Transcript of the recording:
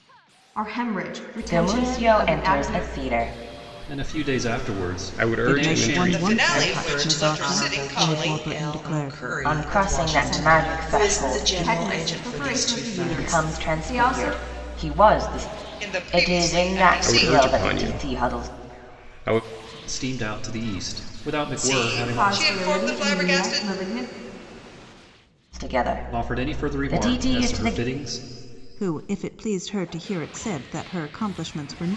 Our hemorrhage, retention, Demuncio enters a theater. And a few days afterwards, I would urge him to the finale, which is after sitting calmly on crossing that magic threshold. The general agent for these two he becomes transfigured. He was the. It is in that seal that the DT huddles. I would steamed out to the east, without McWhirr having she informed the flabbergasted together. Offered any further remark as to her fittings? Who, if it pleased her to hear it said that her accomplishments were